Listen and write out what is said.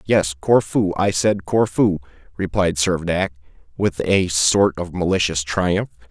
"Yes, Corfu, I said Corfu," replied Servadac, with a sort of malicious triumph.